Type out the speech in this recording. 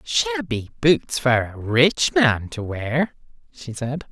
"Shabby boots for a rich man to wear," she said.